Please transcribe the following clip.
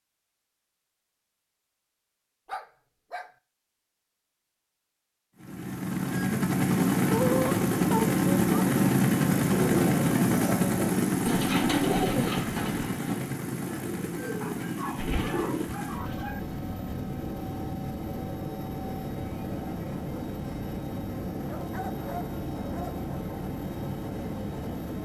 (no speech)